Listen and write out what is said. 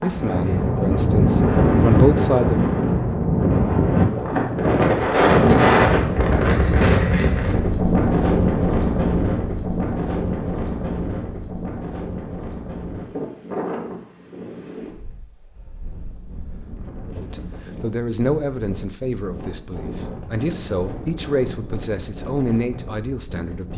This may, for instance, run both sides of though there is no evidence in favor of this belief, and if so, each race would possess its own innate ideal standard of